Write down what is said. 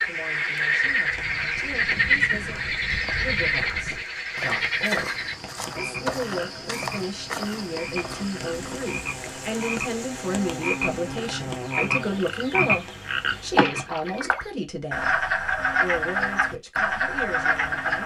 For more information or to volunteer, please visit LibriVox.org. This little work was finished in the year 1803 and intended for immediate publication. Quite a good-looking girl. She is almost pretty today. Were words which caught her ears now and then,